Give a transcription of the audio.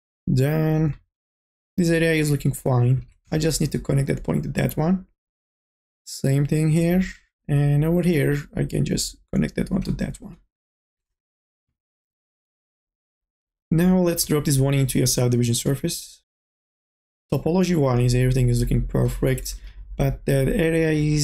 Then this area is looking fine. I just need to connect that point to that one. Same thing here. And over here, I can just connect that one to that one. Now let's drop this one into a subdivision surface. Topology wise, everything is looking perfect, but that area is